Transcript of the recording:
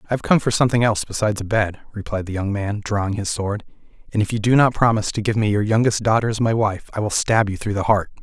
"I've come for something else besides a bed," replied the young man, drawing his sword. "And if you do not promise to give me your youngest daughter as my wife, I will stab you through the heart."